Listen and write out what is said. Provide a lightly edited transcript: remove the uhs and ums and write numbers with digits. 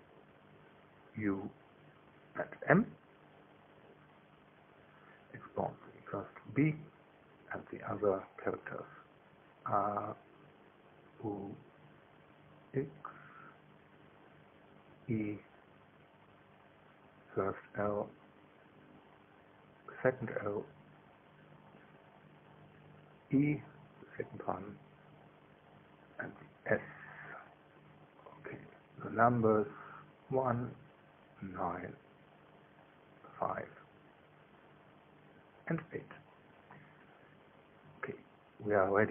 u at M, x bound equals to b, and the other characters are u x e first L, second L, E, the second one, and the S. Okay, the numbers 1, 9, 5, and 8. Okay, we are ready.